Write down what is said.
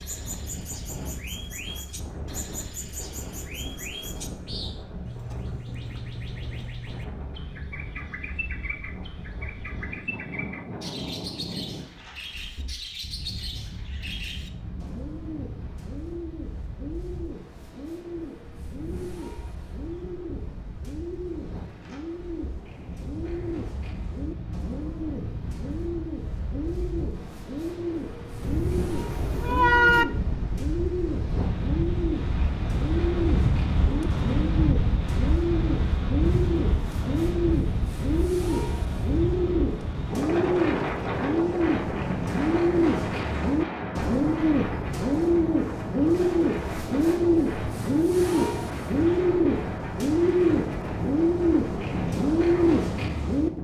(no speech)